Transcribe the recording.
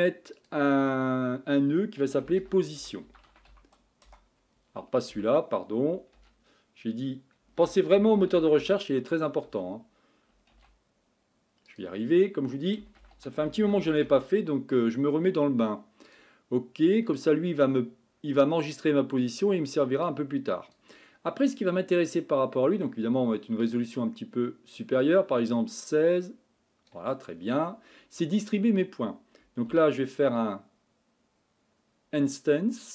mettre un nœud qui va s'appeler position. Alors pas celui-là, pardon. J'ai dit, pensez vraiment au moteur de recherche, il est très important. Hein. Je vais y arriver, comme je vous dis, ça fait un petit moment que je ne l'avais pas fait, donc je me remets dans le bain. Ok, comme ça lui il va m'enregistrer ma position et il me servira un peu plus tard. Après, ce qui va m'intéresser par rapport à lui, donc évidemment on va mettre une résolution un petit peu supérieure, par exemple 16, voilà, très bien, c'est distribuer mes points. Donc là je vais faire un instance.